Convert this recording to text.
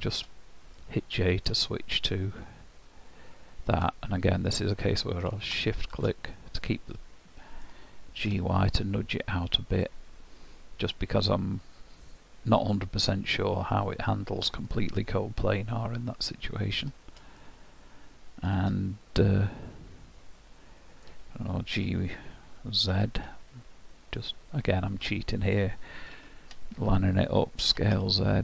just hit J to switch to that. And again, this is a case where I'll shift click to keep the GUI to nudge it out a bit, just because I'm not 100% sure how it handles completely coplanar in that situation. And GZ, just again I'm cheating here, lining it up, scale Z,